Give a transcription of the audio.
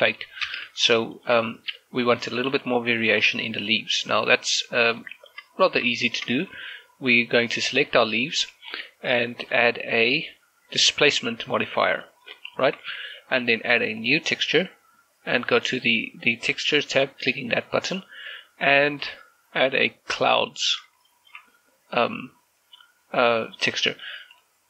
take. So we want a little bit more variation in the leaves. Now that's rather easy to do. We're going to select our leaves and add a displacement modifier, right? And then add a new texture and go to the textures tab, clicking that button, and add a clouds texture.